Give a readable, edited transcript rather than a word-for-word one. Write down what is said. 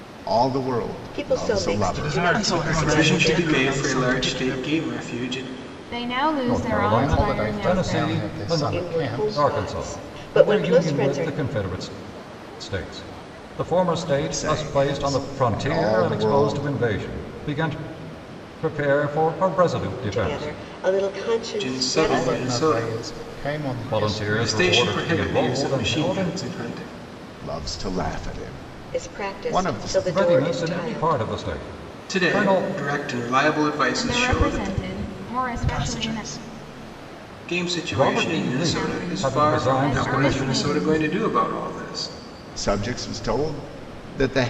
All the world people so love it. I thought provision should be made for a large-scale game refuge. They now lose their awe-inspiring Tennessee, Arkansas. But when close friends are the Confederate States, the former states, thus placed on the frontier and exposed to invasion, began to prepare for a resolute defense. A little conscience volunteers were ordered to be enrolled and held in. Loves to laugh at him. Is practiced one of the readiness in every part of the state. Today, direct and reliable advice is shown that game situation in Minnesota is far from. What is Minnesota going to do about all this? Subjects was told that the